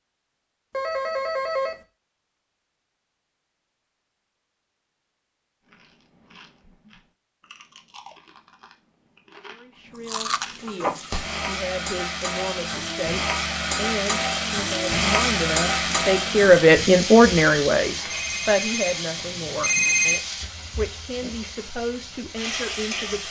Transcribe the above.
Very shrill squeal. He had his enormous estate, and he had mind enough to take care of it in ordinary ways, but he had nothing more, which can be supposed to enter into the